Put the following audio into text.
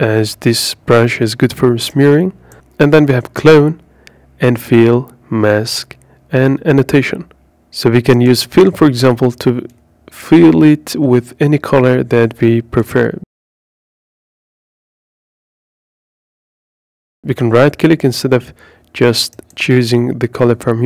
as this brush is good for smearing. And then we have clone and fill, mask and annotation. So we can use fill, for example, to fill it with any color that we prefer. We can right click instead of just choosing the color from here.